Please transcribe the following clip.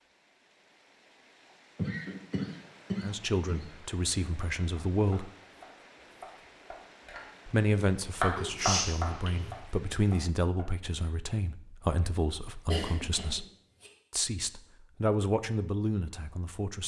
as children to receive impressions of the world. Many events are focused sharply on my brain, but between these indelible pictures I retain are intervals of unconsciousness. It ceased, and I was watching the balloon attack on the fortress